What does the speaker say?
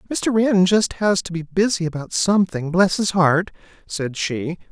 "Mr. Wren just has to be busy about something, bless his heart," said she.